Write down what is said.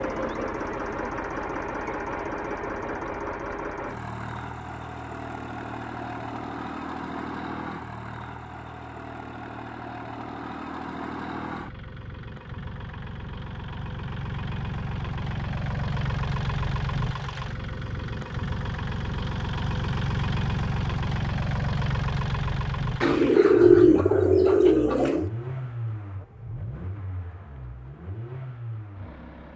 (no speech)